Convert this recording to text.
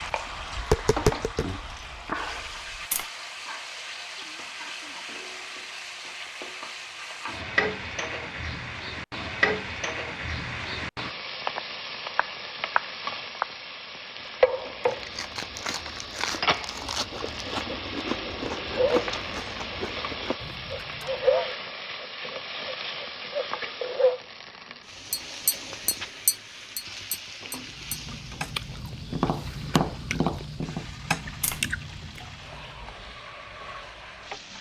(no speech)